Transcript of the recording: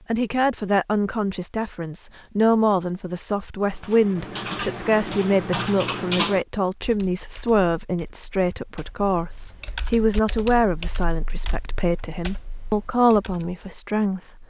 and he cared for their unconscious deference no more than for the soft west wind that scarcely made the smoke from the great tall chimneys swerve in its straight upward course. He was not aware of the silent respect paid to him. "Call upon me for strength,"